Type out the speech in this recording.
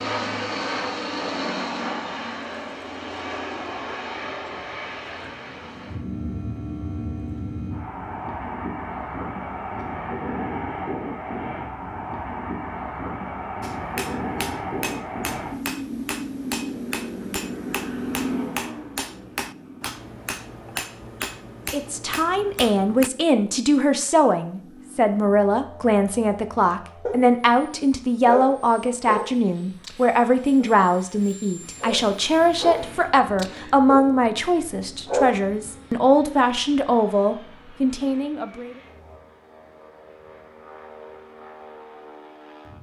"It's time Anne was in to do her sewing," said Marilla, glancing at the clock, and then out into the yellow August afternoon, where everything drowsed in the heat. "I shall cherish it forever among my choicest treasures. An old-fashioned oval containing a braided..."